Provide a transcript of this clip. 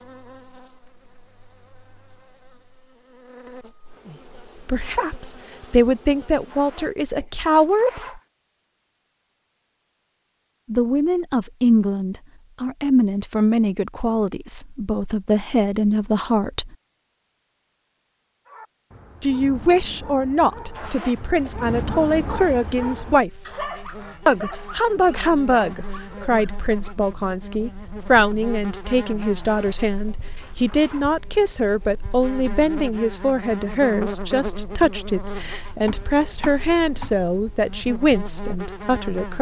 Perhaps they would think that Walter is a coward? The women of England are eminent for many good qualities, both of the head and of the heart. Do you wish or not to be Prince Anatole Kurogin's wife? Humbug, humbug! Cried Prince Bolkónski, frowning and taking his daughter's hand. He did not kiss her, but only bending his forehead to hers, just touched it, and pressed her hand so that she winced and uttered a cry.